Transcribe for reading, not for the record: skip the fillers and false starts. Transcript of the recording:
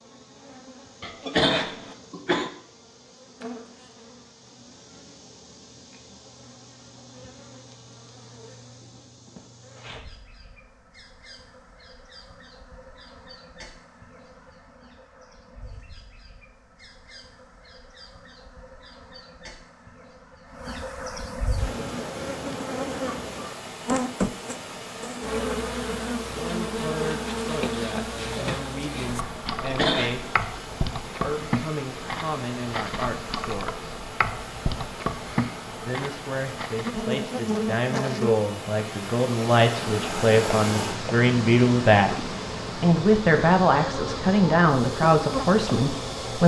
In our art store. Then the square they placed this diamond of gold, like the golden lights which play upon the green beetle's back. And with their battle axes cutting down the crowds of horsemen,